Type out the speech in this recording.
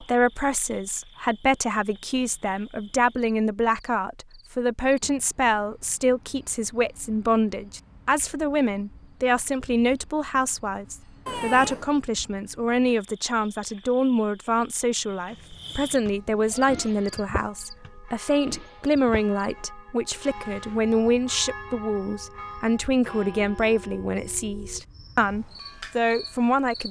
Their oppressors had better have accused them of dabbling in the black art, for the potent spell still keeps his wits in bondage. As for the women, they are simply notable housewives, without accomplishments or any of the charms that adorn more advanced social life. Presently there was light in the little house, a faint, glimmering light, which flickered when the wind shook the walls, and twinkled again bravely when it ceased. None, though from one I could